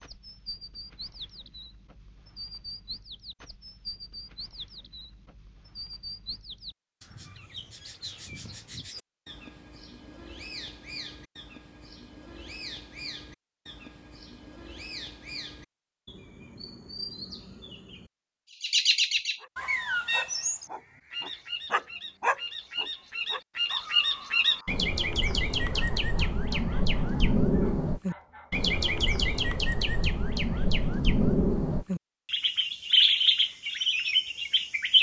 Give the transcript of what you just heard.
(no speech)